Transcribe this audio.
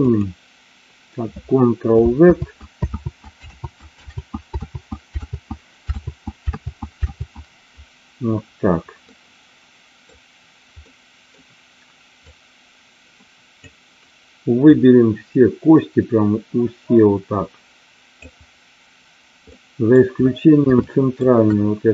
Так, Ctrl-Z. Вот так. Выберем все кости, прям все вот так. За исключением центральной вот